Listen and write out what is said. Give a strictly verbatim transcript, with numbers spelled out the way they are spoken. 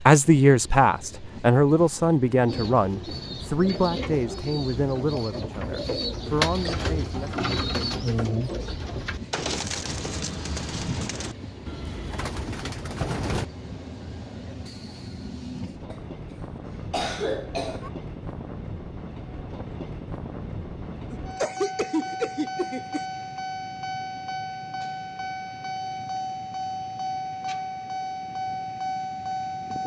As the years passed, and her little son began to run, three black days came within a little of each other, for on these days mm-hmm.